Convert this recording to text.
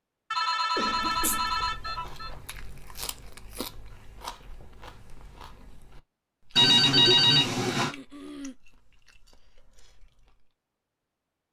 (no speech)